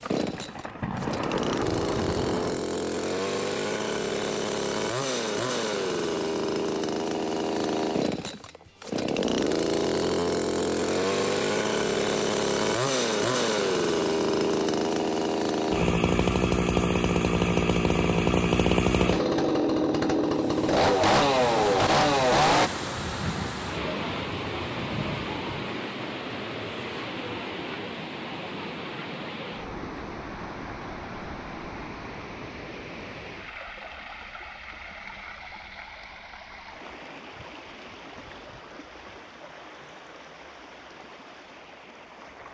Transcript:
(no speech)